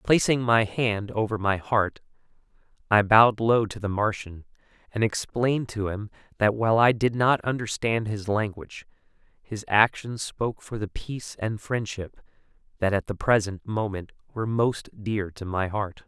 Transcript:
Placing my hand over my heart, I bowed low to the Martian and explained to him that while I did not understand his language, his actions spoke for the peace and friendship that at the present moment were most dear to my heart.